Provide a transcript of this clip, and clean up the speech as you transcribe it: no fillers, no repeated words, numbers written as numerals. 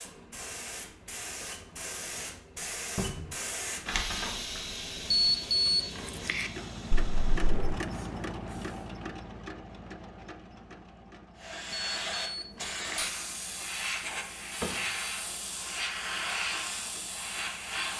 (no speech)